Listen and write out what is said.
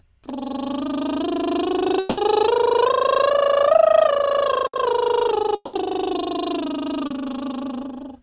(no speech)